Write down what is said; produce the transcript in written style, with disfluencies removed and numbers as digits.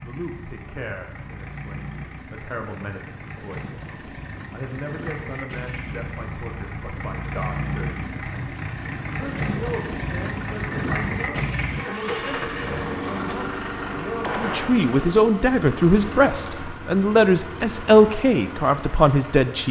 The loop take care in explaining the terrible medicine employed. I have never yet done a man's death by torture but by God's surgery. A tree with his own dagger through his breast, and the letters SLK carved upon his dead cheek.